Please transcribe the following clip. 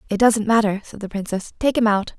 "It doesn't matter," said the princess. "Take him out."